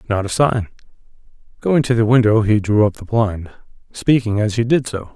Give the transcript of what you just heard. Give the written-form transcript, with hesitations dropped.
Not a sign. Going to the window, he drew up the blind, speaking as he did so.